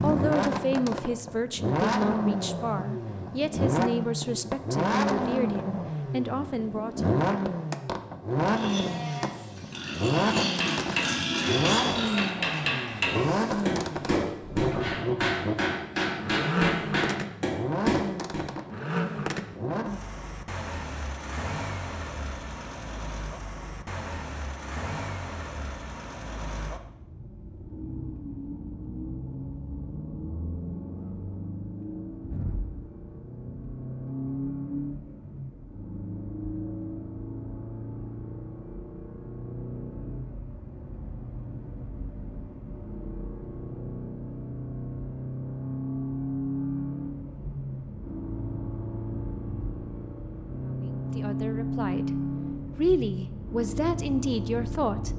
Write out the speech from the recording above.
Although the fame of his virtue did not reach far, yet his neighbors respected and revered him, and often brought him The other replied, "Really, was that indeed your thought?